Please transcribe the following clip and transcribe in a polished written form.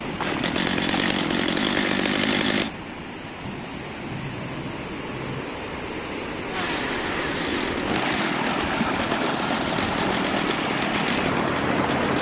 (no speech)